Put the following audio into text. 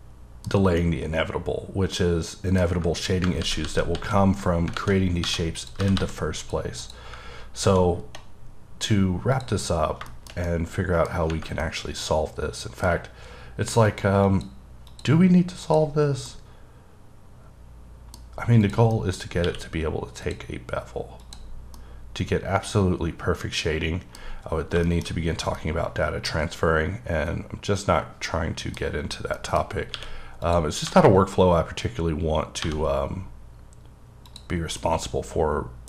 delaying the inevitable, which is inevitable shading issues that will come from creating these shapes in the first place. So to wrap this up and figure out how we can actually solve this, in fact, it's like, do we need to solve this? I mean, the goal is to get it to be able to take a bevel. To get absolutely perfect shading, I would then need to begin talking about data transferring, and I'm just not trying to get into that topic. It's just not a workflow I particularly want to be responsible for